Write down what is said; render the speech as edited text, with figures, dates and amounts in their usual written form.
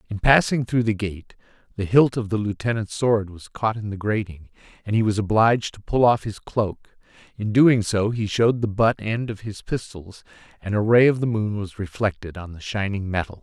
In passing through the gate, the hilt of the lieutenant's sword was caught in the grating, and he was obliged to pull off his cloak. In doing so, he showed the butt end of his pistols, and a ray of the moon was reflected on the shining metal.